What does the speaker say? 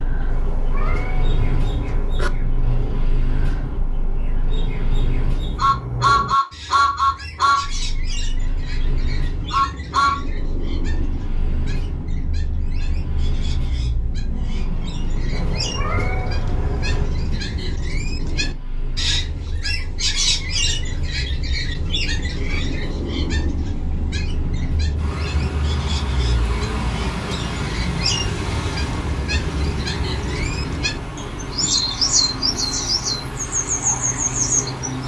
(no speech)